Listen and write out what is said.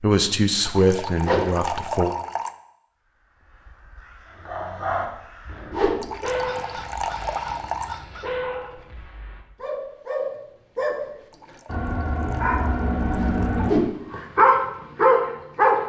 It was too swift and rough to fall.